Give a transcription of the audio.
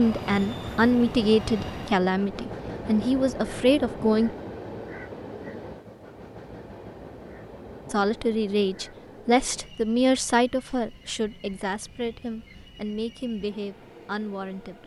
an unmitigated calamity, and he was afraid of going solitary rage, lest the mere sight of her should exasperate him and make him behave unwarrantably.